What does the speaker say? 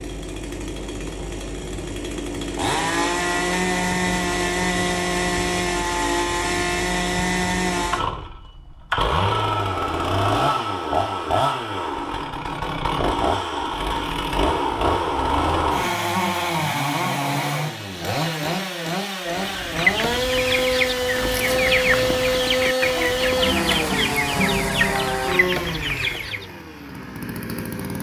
(no speech)